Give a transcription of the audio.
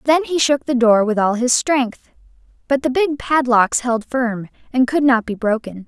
Then he shook the door with all his strength. But the big padlocks held firm and could not be broken.